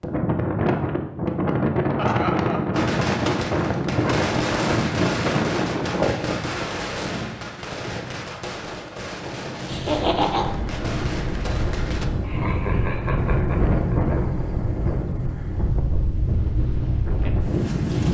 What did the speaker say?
(no speech)